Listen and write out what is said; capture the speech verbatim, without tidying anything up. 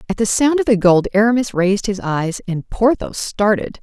At the sound of the gold, Aramis raised his eyes, and Porthos started.